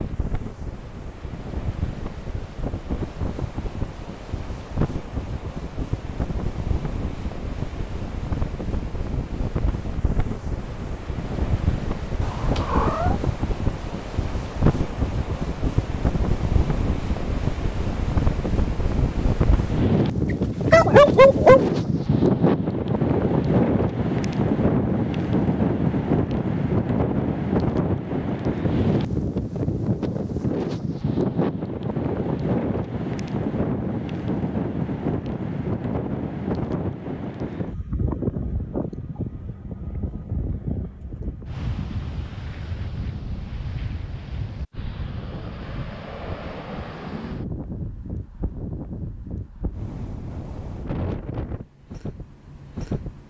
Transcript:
(no speech)